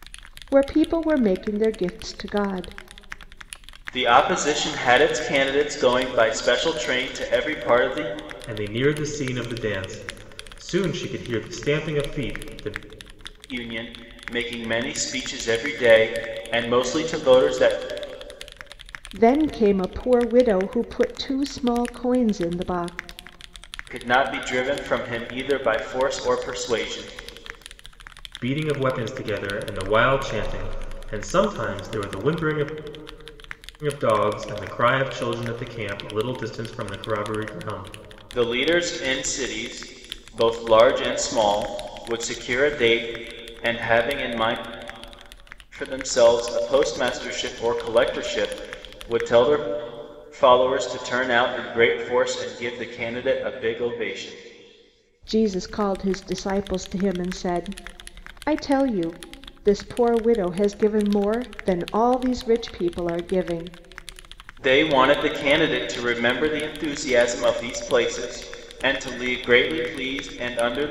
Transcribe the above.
where people were making their gifts to God. The opposition had its candidates going by special train to every part of the... And they neared the scene of the dance. Soon she could hear the stamping of feet. The Union making many speeches every day, and mostly to voters that... Then came a poor widow who put 2 small coins in the box. Could not be driven from him either by force or persuasion. Beating of weapons together and the wild chanting, and sometimes there was the whimpering of dogs and the cry of children at the camp a little distance from the corroboree ground. The leaders in cities, both large and small, would secure a date, and having in mind for themselves a postmastership or collectorship, would tell their followers to turn out in great force and give the candidate a big ovation. Jesus called his disciples to him and said, I tell you, this poor widow has given more than all these rich people are giving. They wanted the candidate to remember the enthusiasm of these places, and to leave greatly pleased and under